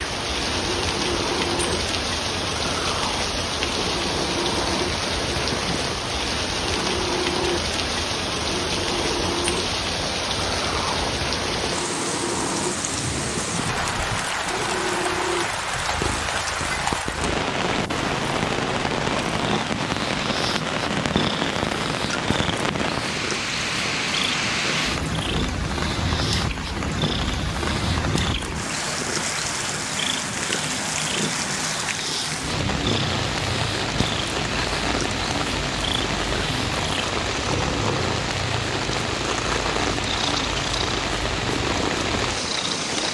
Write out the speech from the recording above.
(no speech)